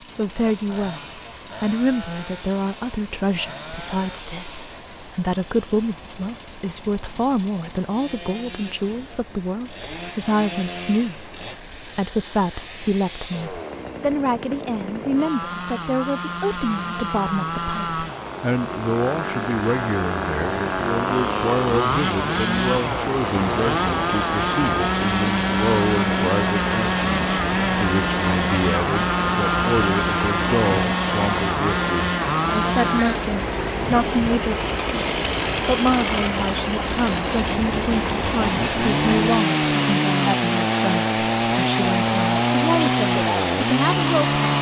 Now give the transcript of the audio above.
So fare you well, and remember that there are other treasures besides this, and that a good woman's love is worth far more than all the gold and jewels of the world, as I once knew." And with that he left me. Then Raggedy Ann remembered that there was an opening at the bottom of the pipe. "And though all should be regular there, it will require a vivid and well-chosen bracelet to perceive it in these low and private recesses, to which may be added the odor of a dull, sombre liquid." I said nothing, not being able to speak, but marveling how she had come just in the blink of time to make me long to become more happy myself. And she went on, "There's one thing without. You can have a rope hat,